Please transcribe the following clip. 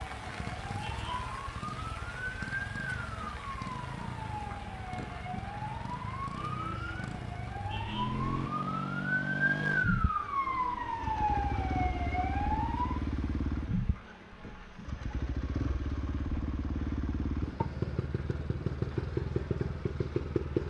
(no speech)